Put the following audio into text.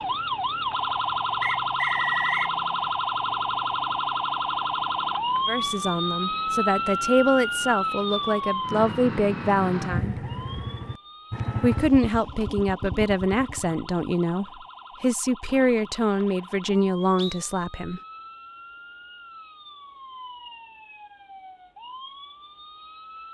Verses on them so that the table itself will look like a lovely big valentine. We couldn't help picking up a bit of an accent, don't you know? His superior tone made Virginia long to slap him.